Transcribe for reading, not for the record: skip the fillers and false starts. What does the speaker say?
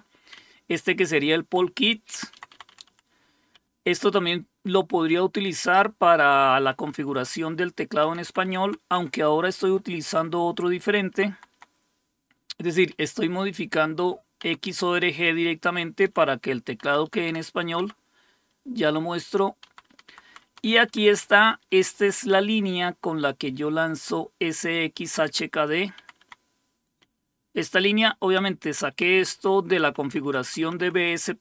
Este que sería el Pole Kit. Esto también lo podría utilizar para la configuración del teclado en español, aunque ahora estoy utilizando otro diferente. Es decir, estoy modificando Xorg directamente para que el teclado quede en español. Ya lo muestro. Y aquí está, esta es la línea con la que yo lanzo SXHKD. Esta línea, obviamente saqué esto de la configuración de